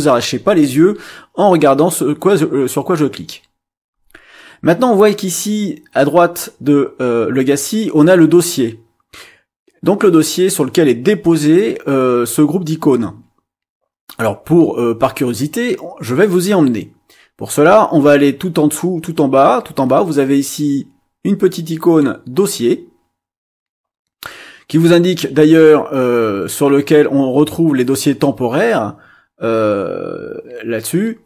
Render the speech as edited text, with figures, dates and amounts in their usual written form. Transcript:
vous arrachez pas les yeux en regardant sur quoi je clique. Maintenant, on voit qu'ici, à droite de Legacy, on a le dossier. Donc le dossier sur lequel est déposé ce groupe d'icônes. Alors par curiosité, je vais vous y emmener. Pour cela, on va aller tout en dessous, tout en bas. Vous avez ici une petite icône dossier qui vous indique d'ailleurs sur lequel on retrouve les dossiers temporaires là-dessus.